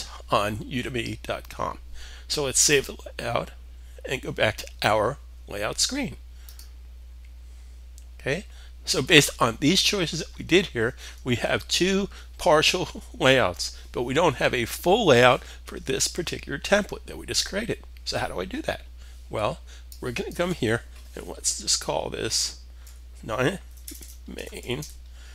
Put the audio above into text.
course on udemy.com. So let's save the layout and go back to our layout screen. Okay, so based on these choices that we did here, we have two partial layouts, but we don't have a full layout for this particular template that we just created. So how do I do that? Well, we're going to come here and let's just call this main